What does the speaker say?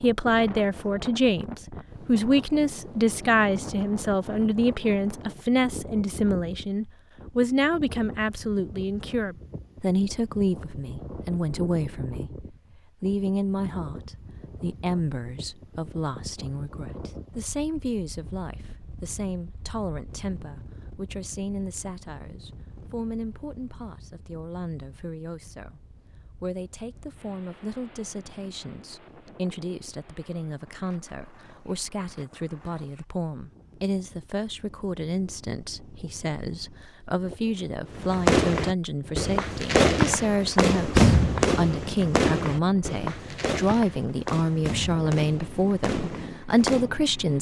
He applied therefore to James, whose weakness, disguised to himself under the appearance of finesse and dissimulation, was now become absolutely incurable. Then he took leave of me and went away from me, leaving in my heart the embers of lasting regret. The same views of life, the same tolerant temper which are seen in the satires, form an important part of the Orlando Furioso, where they take the form of little dissertations introduced at the beginning of a canto or scattered through the body of the poem. It is the first recorded instance, he says, of a fugitive flying to a dungeon for safety. The Saracen host, under King Agramante, driving the army of Charlemagne before them, until the Christians